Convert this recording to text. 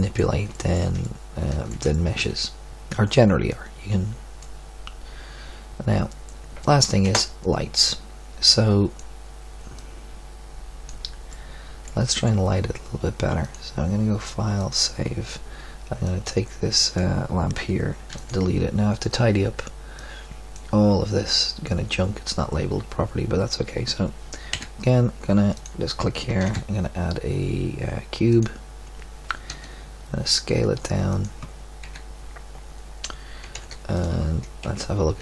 manipulate than meshes, or generally are. You can. Now, last thing is lights. So let's try and light it a little bit better. So I'm going to go File, Save. I'm going to take this lamp here, delete it. Now I have to tidy up all of this kind of junk. It's not labeled properly, but that's okay. So again, I'm going to just click here. I'm going to add a cube. I'm going to scale it down. And let's have a look